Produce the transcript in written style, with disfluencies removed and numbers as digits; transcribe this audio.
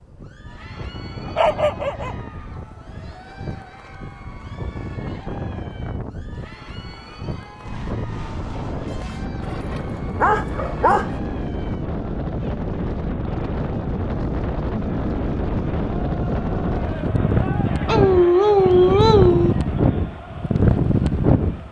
(no speech)